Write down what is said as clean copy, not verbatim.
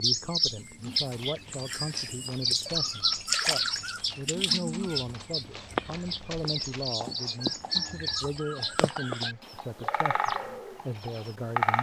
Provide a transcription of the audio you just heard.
He is competent to decide what shall constitute one of its specimens, but where there is no rule on the subject, Commons parliamentary law would make each of its regular or special meetings separate sessions, as they are regarded in